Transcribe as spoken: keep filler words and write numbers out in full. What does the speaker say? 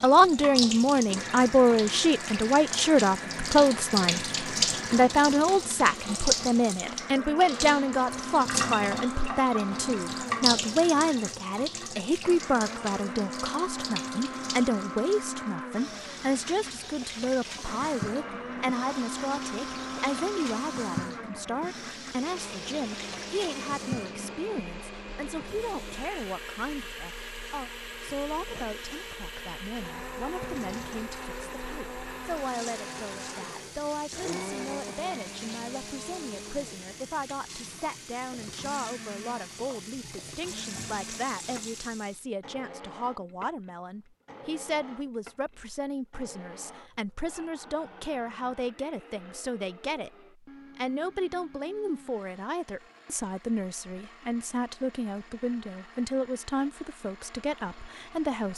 Along during the morning, I borrowed a sheet and a white shirt off the clothesline, and I found an old sack and put them in it. And we went down and got the foxfire and put that in too. Now, the way I look at it, a hickory bark ladder don't cost nothing, and don't waste nothing, and it's just as good to load up a pie with, and hide in a straw tick, as any rag ladder can start. And as for Jim, he ain't had no experience, and so he don't care what kind of wreck. Oh, so along about ten o'clock that morning, one of the men came to fix the pipe. So I let it go at that, though I couldn't see no advantage in my representing a prisoner if I got to sit down and chaw over a lot of gold leaf distinctions like that every time I see a chance to hog a watermelon. He said we was representing prisoners, and prisoners don't care how they get a thing, so they get it. And nobody don't blame them for it either. Inside the nursery, and sat looking out the window until it was time for the folks to get up and the house